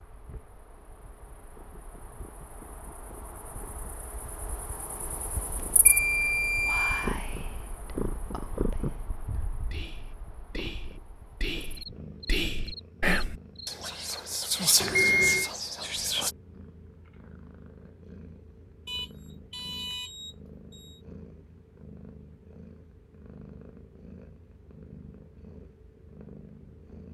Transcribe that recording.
(no speech)